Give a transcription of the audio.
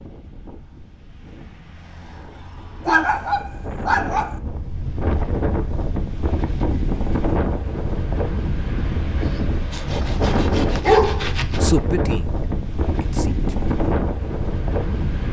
So pitying, it seemed.